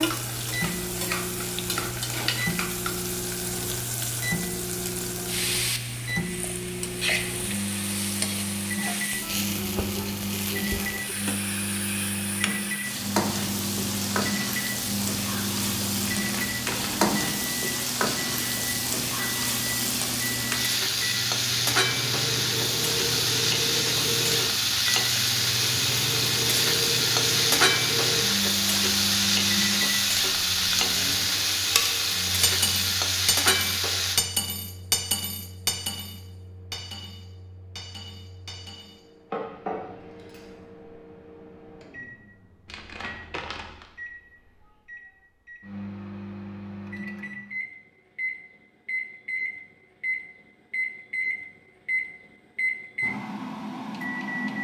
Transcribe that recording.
(no speech)